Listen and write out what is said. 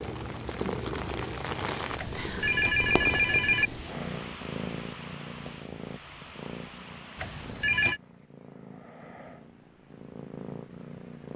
(no speech)